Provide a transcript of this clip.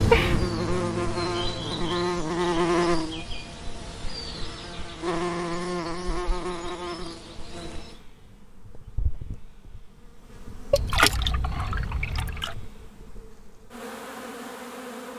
(no speech)